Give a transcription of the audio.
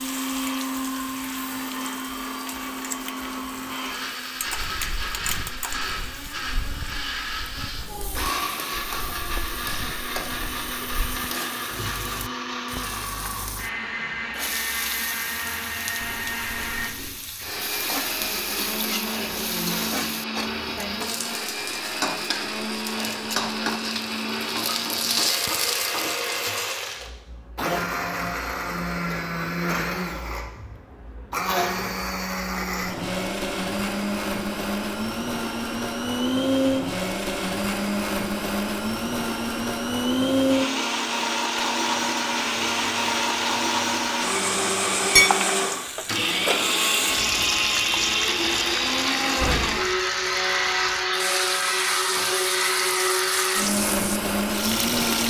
(no speech)